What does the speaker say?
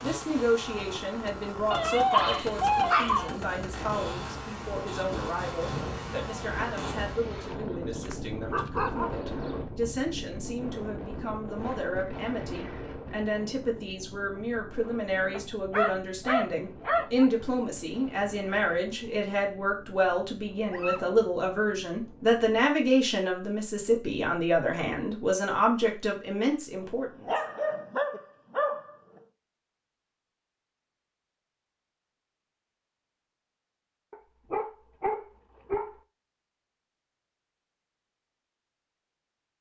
This negotiation had been brought so far towards conclusion by his colleagues before his own arrival, that Mr. Adams had little to do in assisting them to conclude it. Dissension seemed to have become the mother of amity, and antipathies were mere preliminaries to a good understanding. In diplomacy, as in marriage, it had worked well to begin with a little aversion. That the navigation of the Mississippi, on the other hand, was an object of immense importance